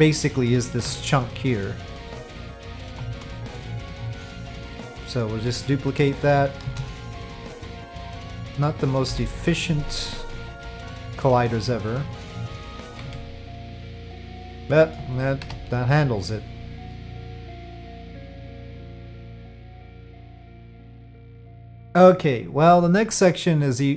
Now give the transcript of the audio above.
basically is this chunk here. So we'll just duplicate that. Not the most efficient colliders ever. But that handles it. Okay, well the next section is